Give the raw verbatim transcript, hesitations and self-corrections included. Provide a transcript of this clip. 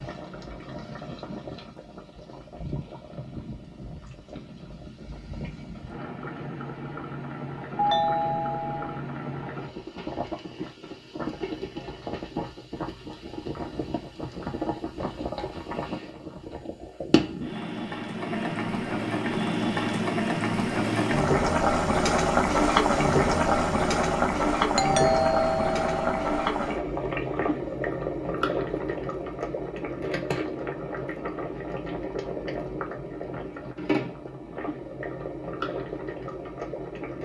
(no speech)